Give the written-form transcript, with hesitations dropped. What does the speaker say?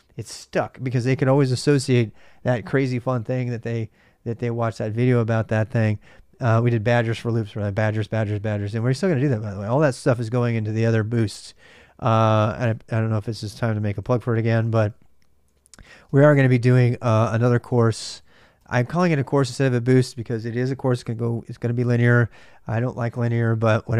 it's stuck because they could always associate that crazy fun thing that they watched that video about that thing. We did Badgers for Loops, right? Badgers, and we're still going to do that, by the way. All that stuff is going into the other boosts. I don't know if it's just time to make a plug for it again, but we are going to be doing another course. I'm calling it a course instead of a boost because it is a course. It's going to be linear. I don't like linear, but whatever.